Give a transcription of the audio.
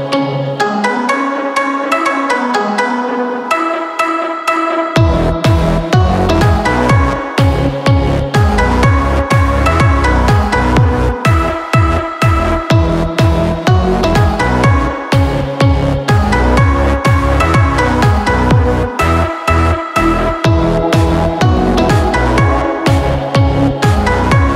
(no speech)